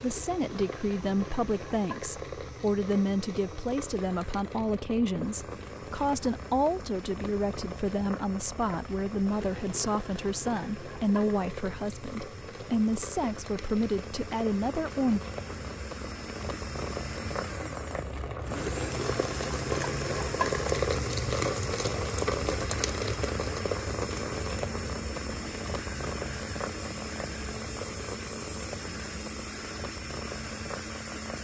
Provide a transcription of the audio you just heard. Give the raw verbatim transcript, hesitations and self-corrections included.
The Senate decreed them public thanks, ordered the men to give place to them upon all occasions, caused an altar to be erected for them on the spot where the mother had softened her son, and the wife her husband, and the sex were permitted to add another ornament.